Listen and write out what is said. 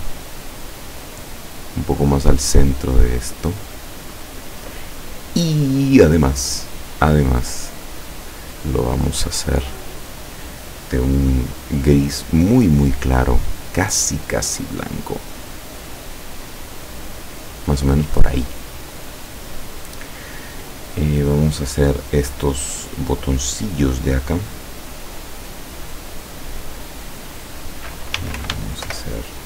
un poco más al centro de esto. Y además lo vamos a hacer de un gris muy claro, casi blanco, más o menos por ahí. Vamos a hacer estos botoncillos de acá.